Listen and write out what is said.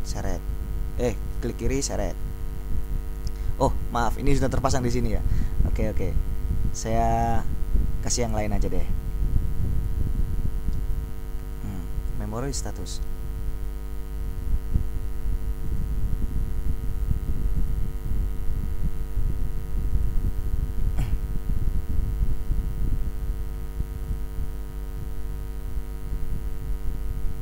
seret. Klik kiri, seret. Oh, maaf, ini sudah terpasang di sini ya. Oke. Saya kasih yang lain aja deh. Memori status.